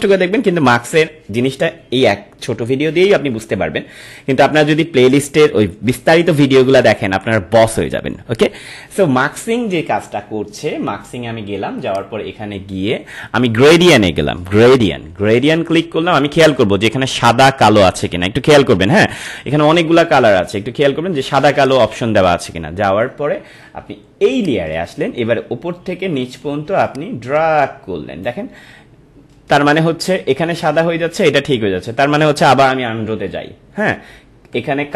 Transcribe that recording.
দেখবেন কিন্তু মার্কসের জিনিসটা এই এক ছোট ভিডিও দিয়েই আপনি বুঝতে পারবেন, কিন্তু আপনারা যদি প্লেলিস্টের ওই বিস্তারিত ভিডিওগুলো দেখেন আপনারা বস হয়ে যাবেন। ওকে, সো মার্কসিং যে কাজটা করছে, মার্কসিং আমি গেলাম, যাওয়ার পর এখানে গিয়ে আমি গ্রেডিয়ানে গেলাম, গ্রেডিয়ান ক্লিক করলাম। আমি খেয়াল করবো যে এখানে সাদা কালো আছে কিনা, একটু খেয়াল করবেন। হ্যাঁ, এখানে অনেকগুলা কালার আছে, একটু খেয়াল করবেন যে সাদা কালো অপশন দেওয়া আছে কিনা। যাওয়ার পরে আপনি এই লেয়ারে আসলেন, এবার উপর থেকে নিচ পর্যন্ত আপনি ড্রাগ করলেন, দেখেন তার মানে হচ্ছে এখানে সাদা হয়ে যাচ্ছে, এটা ঠিক হয়ে যাচ্ছে, তার মানে হচ্ছে আবার আমি আন্ড্রোতে যাই। হ্যাঁ, এখানে